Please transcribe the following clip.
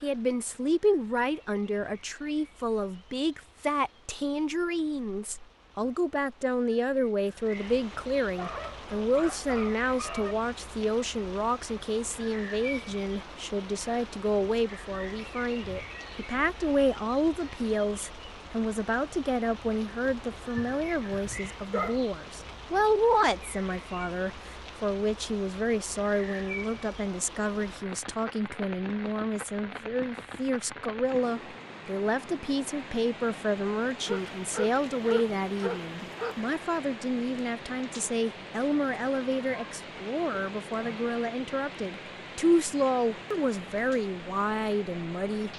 He had been sleeping right under a tree full of big, fat tangerines. I'll go back down the other way through the big clearing, and we'll send Mouse to watch the ocean rocks in case the invasion should decide to go away before we find it. He packed away all the peels and was about to get up when he heard the familiar voices of the boars. "Well, what?" said my father, for which he was very sorry when he looked up and discovered he was talking to an enormous and very fierce gorilla. They left a piece of paper for the merchant and sailed away that evening. My father didn't even have time to say Elmer Elevator Explorer before the gorilla interrupted. "Too slow. It was very wide and muddy.